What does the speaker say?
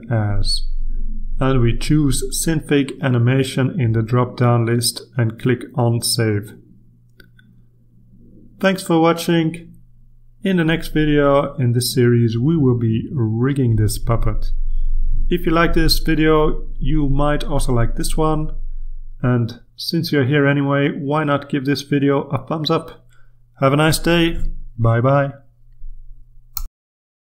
as. And we choose Synfig animation in the drop-down list and click on Save. Thanks for watching. In the next video in this series we will be rigging this puppet. If you like this video, you might also like this one. And since you're here anyway, why not give this video a thumbs up? Have a nice day. Bye bye.